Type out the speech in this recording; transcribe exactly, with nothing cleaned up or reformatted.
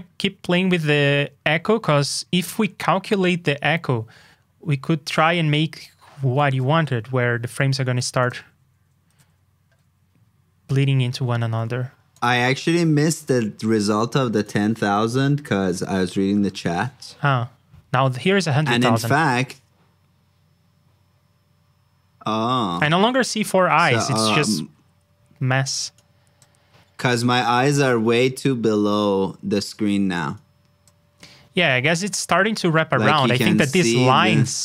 keep playing with the echo, because if we calculate the echo, we could try and make what you wanted, where the frames are going to start bleeding into one another. I actually missed the result of the ten thousand because I was reading the chat. Oh, now here's one hundred thousand. And in fact... Oh. I no longer see four eyes. So, it's um, just mess. Because my eyes are way too below the screen now. Yeah, I guess it's starting to wrap around. Like I think that these lines...